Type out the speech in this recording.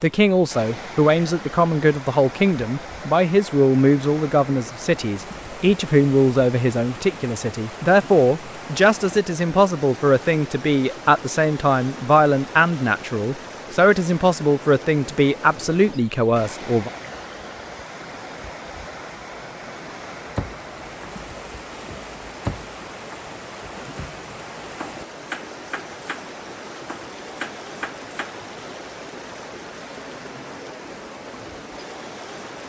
The king also, who aims at the common good of the whole kingdom, by his rule moves all the governors of cities, each of whom rules over his own particular city. Therefore, just as it is impossible for a thing to be at the same time violent and natural, so it is impossible for a thing to be absolutely coerced or violent.